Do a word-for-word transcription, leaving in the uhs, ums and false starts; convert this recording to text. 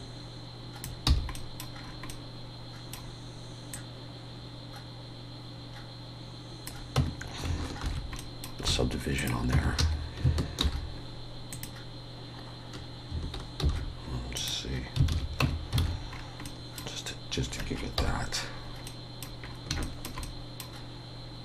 Subdivision on there. Let's see. Just to, just to give it that.